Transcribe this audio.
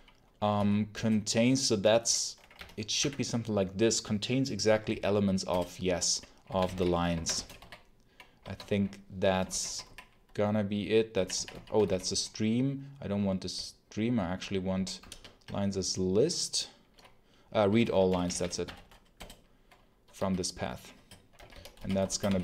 contains, so it should be something like this, contains exactly elements of, yes, of the lines. I think that's gonna be it. That's a stream. I don't want a stream. I actually want lines as list. Read all lines, that's it, from this path. And that's gonna